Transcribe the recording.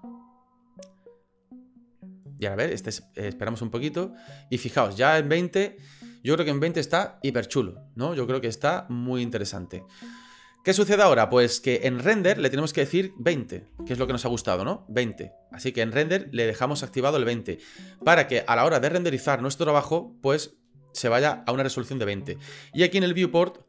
Y a ver, esperamos un poquito. Y fijaos, ya en 20, yo creo que en 20 está hiper chulo, ¿no? Yo creo que está muy interesante. ¿Qué sucede ahora? Pues que en render le tenemos que decir 20, que es lo que nos ha gustado, ¿no? 20. Así que en render le dejamos activado el 20, para que a la hora de renderizar nuestro trabajo, pues se vaya a una resolución de 20. Y aquí en el viewport